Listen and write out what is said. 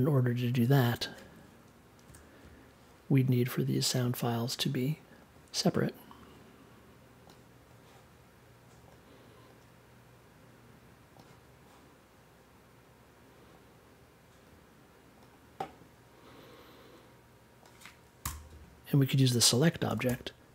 In order to do that, we'd need for these sound files to be separate. And we could use the select object